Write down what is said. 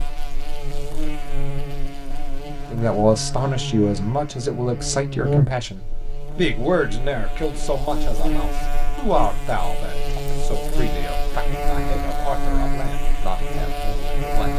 That will astonish you as much as it will excite your compassion. Big words ne'er killed so much as a mouse. Who art thou that talkest so freely of cracking the head of Arthur of land, Nottingham,